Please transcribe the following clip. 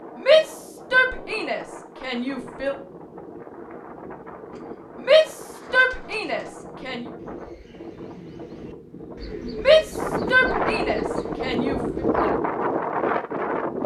Mr. Penis, can you feel... Mr. Penis, can you... Mr. Penis, can you feel...